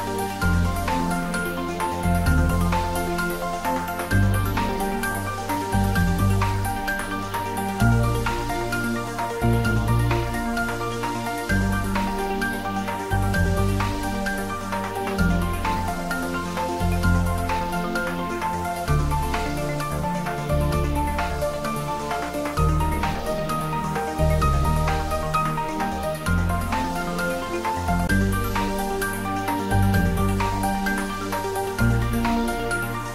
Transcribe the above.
(no speech)